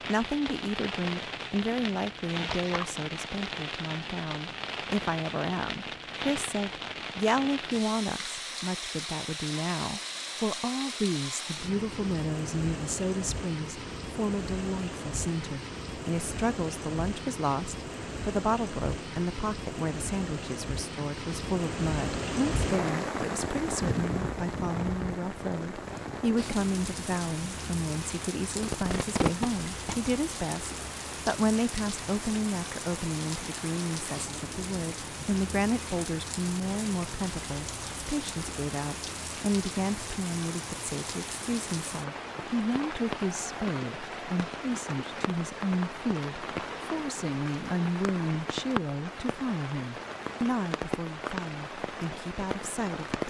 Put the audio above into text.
Nothing to eat or drink, and very likely a day or so to spend here till I'm found, if I ever am. Chris said, "Yell if you want us." Much good that would do now. For all these, the beautiful meadows near the Soda Springs form a delightful center. In his struggles, the lunch was lost, for the bottle broke, and the pocket where the sandwiches were stored was full of mud. Once there, it was pretty certain that by following the rough road, he would come into the valley, from whence he could easily find his way home. He did his best, but when they passed opening after opening into the green recesses of the wood, and the granite boulders grew more and more plentiful, his patience gave out, and he began to plan what he could say to excuse himself. He then took his spade and hastened to his own field, forcing the unwilling Shiro to follow him. Nigh before you follow, and keep out of sight of the